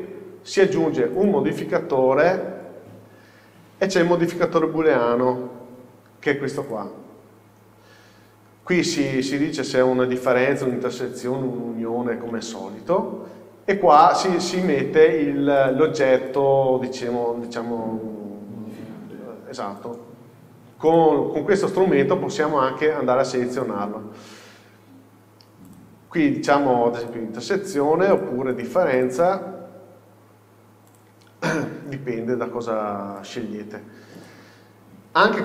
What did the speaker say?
si aggiunge un modificatore e c'è il modificatore booleano, che è questo qua. Qui si dice se è una differenza, un'intersezione, un'unione, come al solito, e qua si mette l'oggetto, diciamo esatto. Con questo strumento possiamo anche andare a selezionarlo. Qui diciamo ad esempio intersezione oppure differenza, dipende da cosa scegliete. Anche